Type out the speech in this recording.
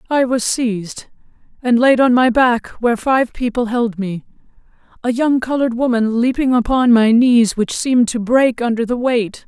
I was seized and laid on my back where 5 people held me, a young colored woman leaping upon my knees which seemed to break under the weight.